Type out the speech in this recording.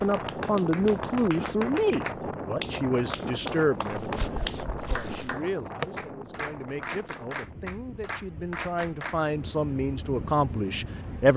up found new clues through me. But she was disturbed nevertheless, as she realized that it was going to make difficult a thing that she'd been trying to find some means to accomplish ever